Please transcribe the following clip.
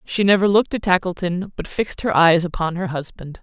She never looked at Tackleton, but fixed her eyes upon her husband.